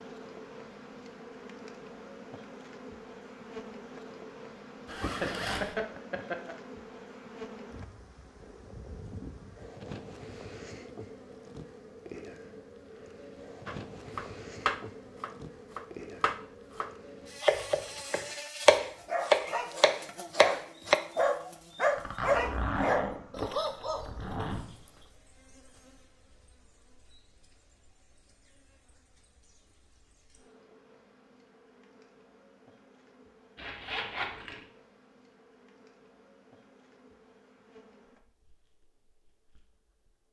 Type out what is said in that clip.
(no speech)